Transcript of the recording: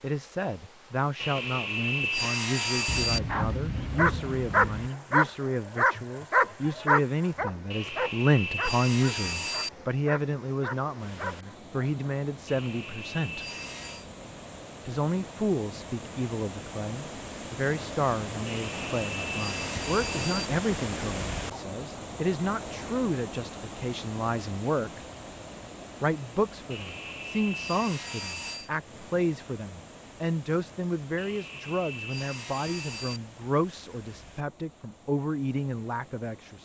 It is said, Thou shalt not lend upon usury to thy brother. Usury of money, usury of victuals, usury of anything that is lent upon usury. But he evidently was not my brother, for he demanded 70 per cent. 'Tis only fools speak evil of the clay. The very stars are made of clay like mine. Work is not everything, Kierkegaard says. It is not true that justification lies in work. Write books for them, sing songs for them, act plays for them, and dose them with various drugs when their bodies have grown gross or dyspeptic from overeating and lack of exercise.